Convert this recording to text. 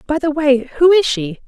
By the way, who is she?